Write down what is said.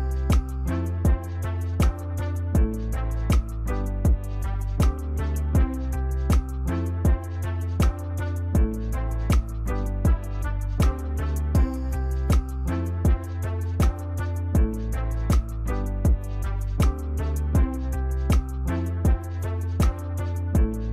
(no speech)